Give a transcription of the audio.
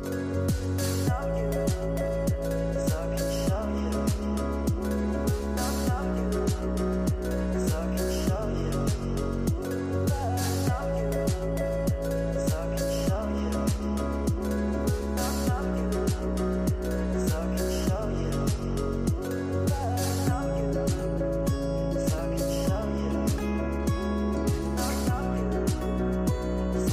(no speech)